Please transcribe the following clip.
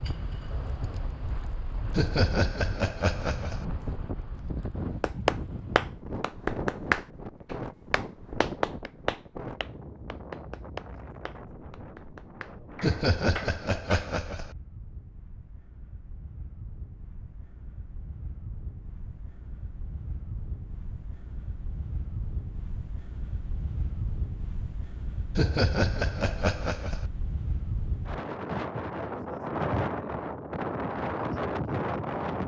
(no speech)